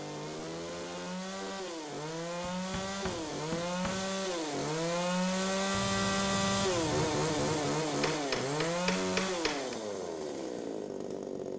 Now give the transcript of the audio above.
(no speech)